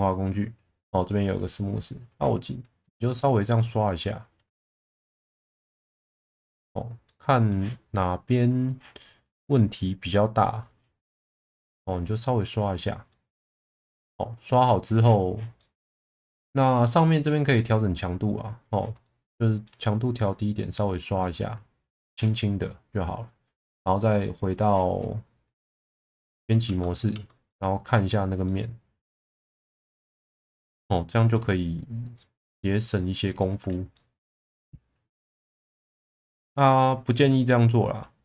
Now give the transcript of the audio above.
化工具。哦，这边有个斯慕斯，那我你就稍微这样刷一下。哦，看哪边问题比较大。哦，你就稍微刷一下。哦，刷好之后，那上面这边可以调整强度啊。哦，就是强度调低一点，稍微刷一下，轻轻的就好了。然后再回到编辑模式，然后看一下那个面。哦，这样就可以节省一些功夫。不建议这样做啦。